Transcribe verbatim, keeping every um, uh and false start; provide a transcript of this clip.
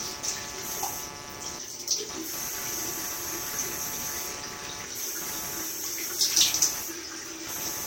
(no speech)